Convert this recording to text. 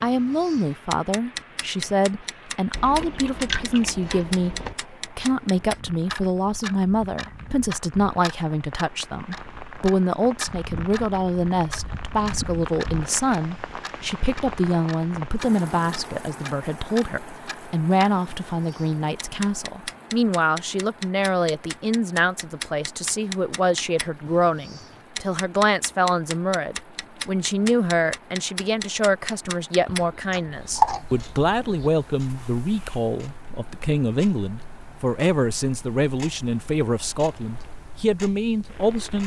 "I am lonely, father," she said, "and all the beautiful presents you give me cannot make up to me for the loss of my mother." Princess did not like having to touch them, but when the old snake had wriggled out of the nest to bask a little in the sun, she picked up the young ones and put them in a basket as the bird had told her, and ran off to find the Green Knight's castle. Meanwhile, she looked narrowly at the ins and outs of the place to see who it was she had heard groaning, till her glance fell on Zumurrud, when she knew her, and she began to show her customers yet more kindness. "Would gladly welcome the recall of the King of England, for ever since the revolution in favour of Scotland, he had remained obstinate